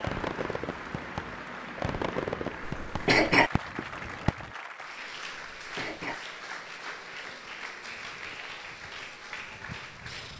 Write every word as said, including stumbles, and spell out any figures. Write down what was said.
(no speech)